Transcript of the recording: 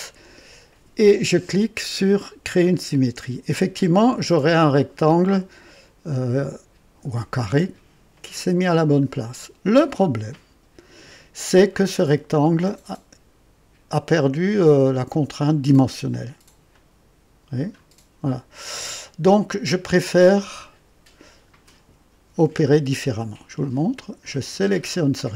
et je clique sur « Créer une symétrie ». Effectivement, j'aurai un rectangle ou un carré qui s'est mis à la bonne place. Le problème, c'est que ce rectangle a perdu la contrainte dimensionnelle. Vous voyez ? Voilà. Donc, je préfère opérer différemment. Je vous le montre. Je sélectionne ce